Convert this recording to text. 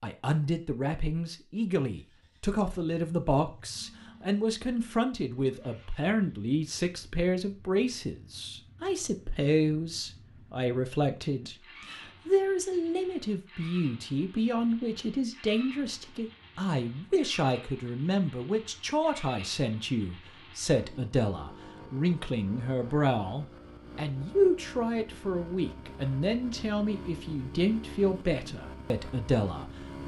I undid the wrappings eagerly, took off the lid of the box, and was confronted with apparently 6 pairs of braces. I suppose, I reflected, there is a limit of beauty beyond which it is dangerous to get... I wish I could remember which chart I sent you, said Adela, wrinkling her brow. And you try it for a week and then tell me if you don't feel better, said Adela,